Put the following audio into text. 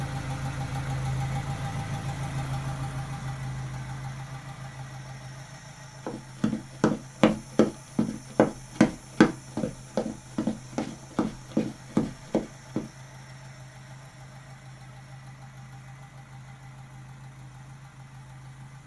(no speech)